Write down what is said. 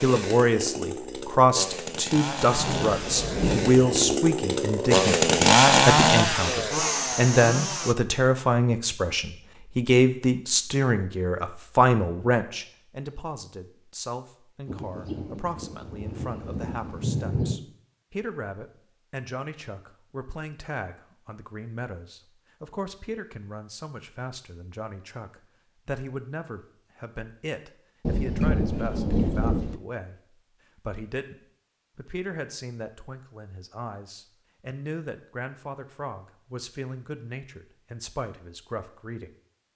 He laboriously crossed 2 dust ruts, wheels squeaking indignantly at the encounter, and then, with a terrifying expression, he gave the steering gear a final wrench and deposited self and car approximately in front of the Happer steps. Peter Rabbit and Johnny Chuck were playing tag on the Green Meadows. Of course, Peter can run so much faster than Johnny Chuck that he would never have been it if he had tried his best to keep out of the way. But he didn't. But Peter had seen that twinkle in his eyes and knew that Grandfather Frog was feeling good-natured in spite of his gruff greeting.